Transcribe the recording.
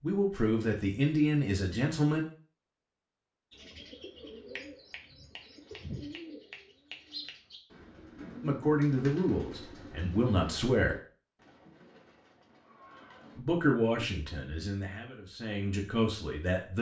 We will prove that the Indian is a gentleman. According to the rules, and will not swear. Booker Washington is in the habit of saying jocosely that the